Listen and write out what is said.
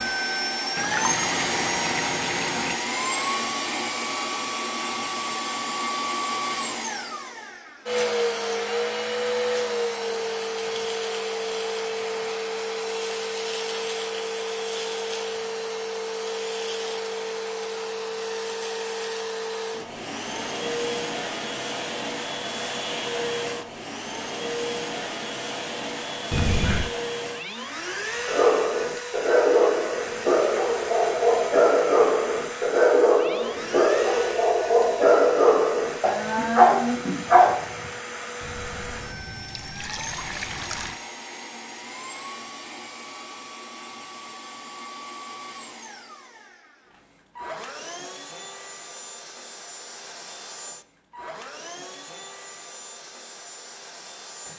(no speech)